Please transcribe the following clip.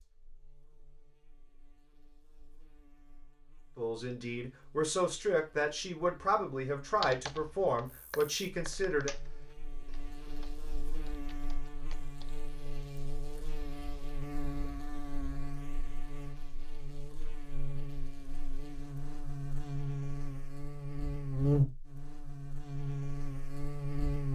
Rules, indeed, were so strict that she would probably have tried to perform what she considered